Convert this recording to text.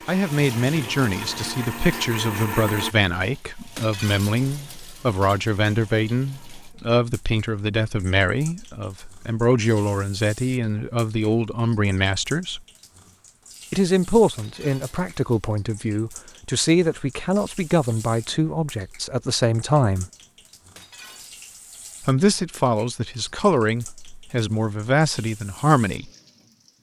I have made many journeys to see the pictures of the brothers Van Eyck, of Memling, of Roger van der Weyden, of the painter of the Death of Mary, of Ambrogio Lorenzetti, and of the old Umbrian masters. It is important, in a practical point of view, to see that we cannot be governed by two objects at the same time. From this it follows that his colouring has more vivacity than harmony,